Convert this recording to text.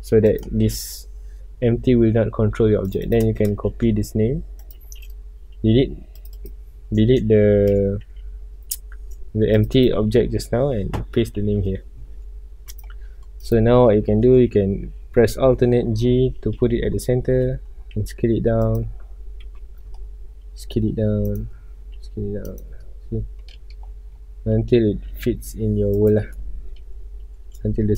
so that this empty will not control your object. Then you can copy this name, delete the empty object just now, and paste the name here. So now what you can do, you can press alternate G to put it at the center and scale it down, scale it down, scale it down, see, until it fits in your world lah, until the